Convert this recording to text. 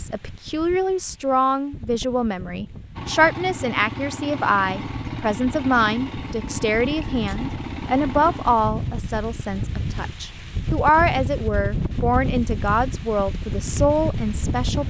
a peculiarly strong visual memory, sharpness and accuracy of eye, presence of mind, dexterity of hand, and above all a subtle sense of touch, who are, as it were, born into God's world for the sole and special